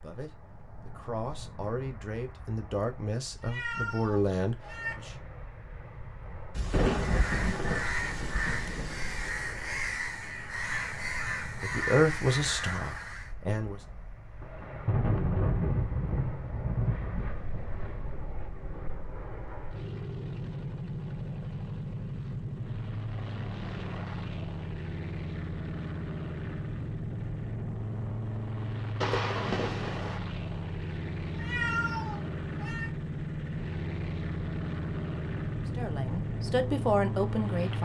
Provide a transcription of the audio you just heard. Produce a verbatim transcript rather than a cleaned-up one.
Above it, the cross already draped in the dark mists of the borderland. But the earth was a star and was stood before an open grate